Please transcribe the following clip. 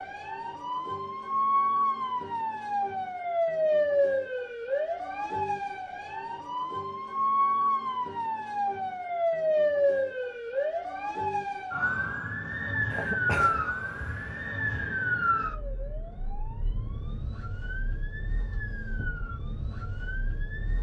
(no speech)